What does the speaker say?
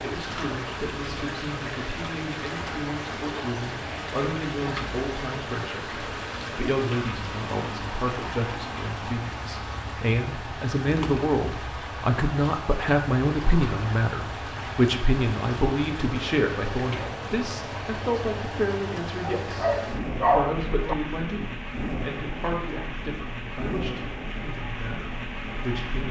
It was proved that Wisconsin had continuing influence over Louisville other than Willie's old-time friendship. The young ladies were not always impartial judges of their own feelings, and, as a man of the world, I could not but have my own opinion on the matter, which opinion I believed to be shared by Thornhill. This I felt I could fairly answer yes, for I was but doing my duty, and could hardly act differently if I wished to, in any matter, which opinion